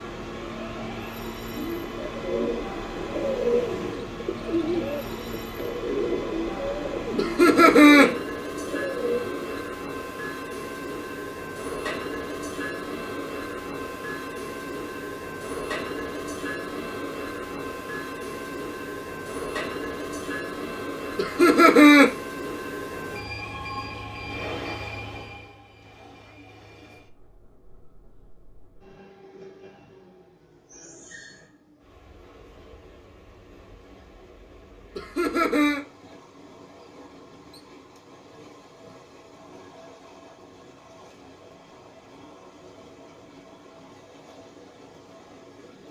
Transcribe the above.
(no speech)